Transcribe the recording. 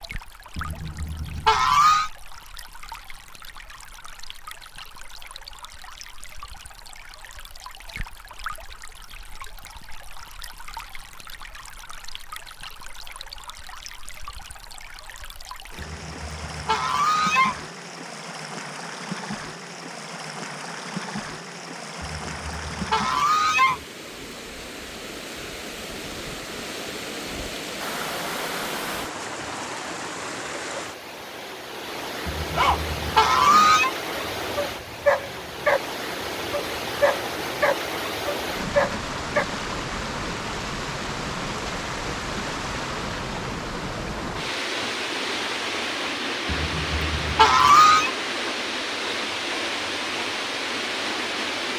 (no speech)